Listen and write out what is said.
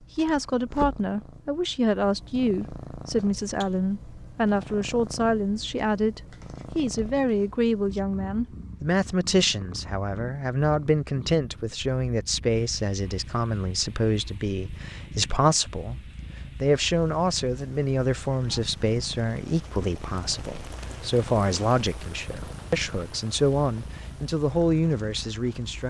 "He has got a partner. I wish he had asked you," said Mrs. Allen, and after a short silence she added, "He's a very agreeable young man." The mathematicians, however, have not been content with showing that space, as it is commonly supposed to be, is possible. They have shown also that many other forms of space are equally possible, so far as logic can show, fish hooks and so on, until the whole universe is reconstructed.